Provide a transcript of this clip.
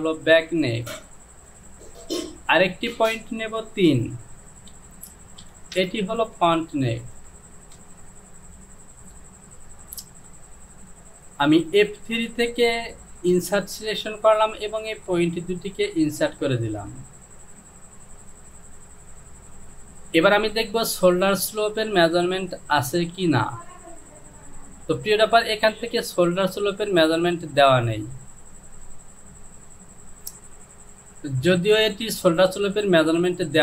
হলো back neck. আরেকটি point নেব 3, এটি হলো ফ্রন্ট নেক। আমি F3 থেকে ইনসার্ট সিলেকশন করলাম এবং এই পয়েন্ট দুটিকে ইনসার্ট করে দিলাম। এবার আমি দেখব শোল্ডার স্লোপের মেজারমেন্ট আছে কি না। তো প্রিয় ব্যাপার, এখান থেকে শোল্ডার স্লোপের মেজারমেন্ট দেওয়া নেই, যদিও এটি শোল্ডার স্লোপের মেজারমেন্ট